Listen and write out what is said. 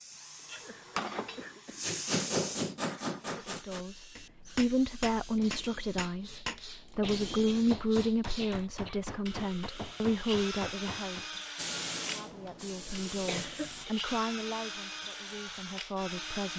Doors, even to their uninstructed eyes, there was a gloomy, brooding appearance of discontent. Mary hurried out of the house, loudly at the open door, and crying aloud when she got away from her father's presence.